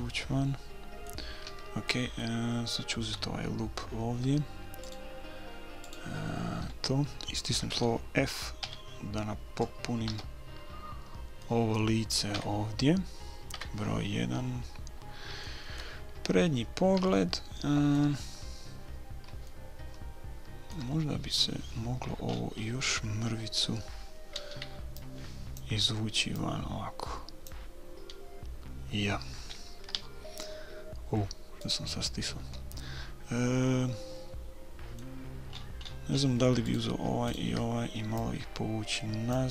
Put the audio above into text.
Which one? Ok, sad ću uzeti ovaj loop ovdje. To, i stisnem slovo F da napopunim ovo lice ovdje. Broj 1. Prednji pogled. Možda bi se moglo ovo još mrvicu izvući van ovako. Ja. Što sam sad stisao. Ne znam da li bi uzeo ovaj i malo ih povući nazad.